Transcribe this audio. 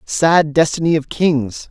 Sad destiny of kings.